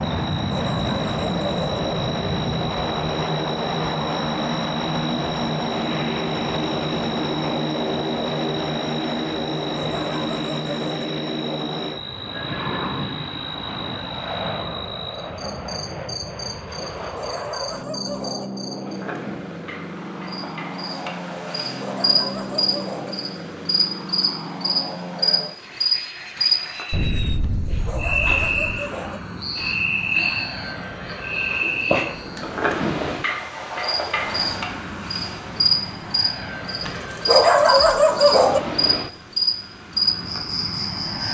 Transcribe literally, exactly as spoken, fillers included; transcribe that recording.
(no speech)